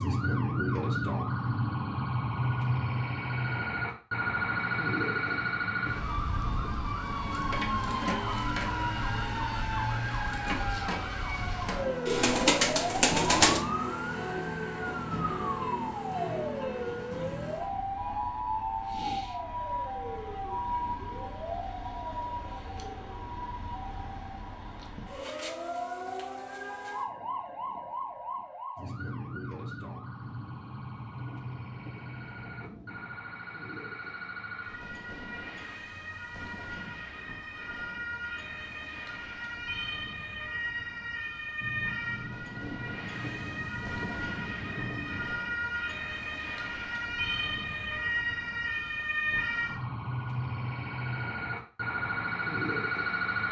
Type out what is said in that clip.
This is perfect. We gotta start. This is perfect. We gotta start.